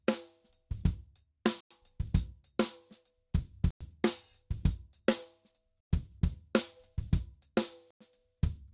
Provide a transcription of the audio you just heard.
(no speech)